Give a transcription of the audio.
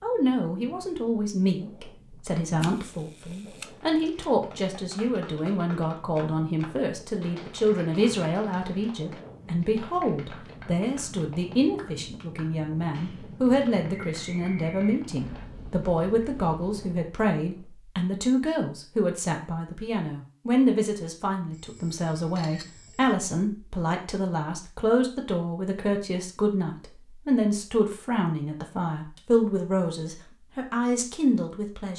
"Oh no, he wasn't always meek," said his aunt thoughtfully, "and he talked just as you were doing when God called on him first to lead the children of Israel out of Egypt. And behold, there stood the inefficient-looking young man who had led the Christian Endeavour meeting, the boy with the goggles who had prayed, and the two girls who had sat by the piano. When the visitors finally took themselves away, Alison, polite to the last, closed the door with a courteous good night, and then stood frowning at the fire, filled with roses, her eyes kindled with pleasure.